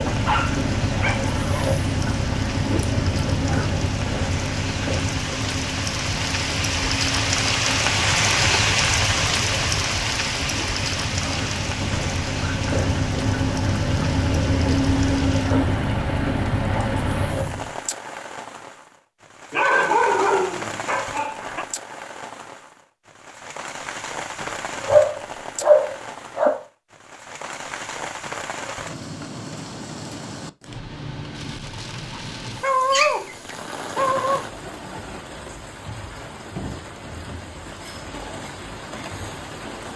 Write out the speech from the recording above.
(no speech)